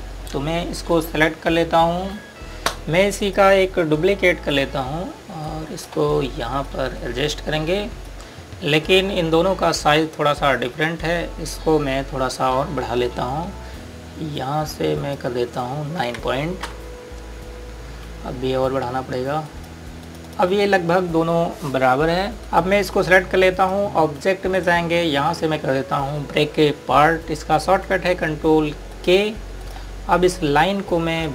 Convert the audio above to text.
तो मैं इसको सेलेक्ट कर लेता हूँ। मैं इसी का एक डुप्लीकेट कर लेता हूँ और इसको यहाँ पर एडजस्ट करेंगे, लेकिन इन दोनों का साइज़ थोड़ा सा डिफरेंट है। इसको मैं थोड़ा सा और बढ़ा लेता हूँ, यहाँ से मैं कर देता हूँ 9 पॉइंट। अब ये और बढ़ाना पड़ेगा। अब ये लगभग दोनों बराबर है। अब मैं इसको सेलेक्ट कर लेता हूँ, ऑब्जेक्ट में जाएंगे, यहाँ से मैं कर देता हूँ ब्रेक पार्ट। इसका शॉर्टकट है Ctrl K। अब इस लाइन को मैं